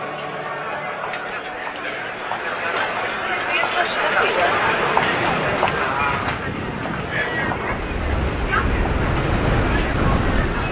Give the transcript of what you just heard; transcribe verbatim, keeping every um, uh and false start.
(no speech)